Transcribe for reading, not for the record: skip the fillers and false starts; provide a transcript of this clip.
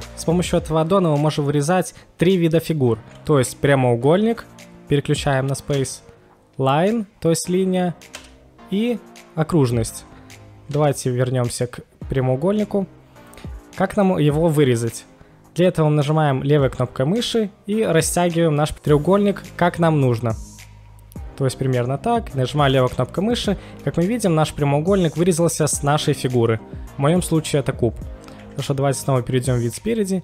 С помощью этого аддона мы можем вырезать 3 вида фигур. То есть прямоугольник, переключаем на Space, Line, то есть линия, и окружность. Давайте вернемся к прямоугольнику. Как нам его вырезать? Для этого нажимаем левой кнопкой мыши и растягиваем наш треугольник как нам нужно. То есть примерно так. Нажимаю левой кнопкой мыши. Как мы видим, наш прямоугольник вырезался с нашей фигуры. В моем случае это куб. Хорошо, давайте снова перейдем в вид спереди.